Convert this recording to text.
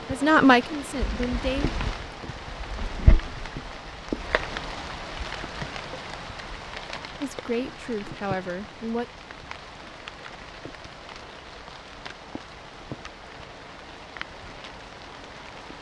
Has not my consent been gained? Is great truth, however, in what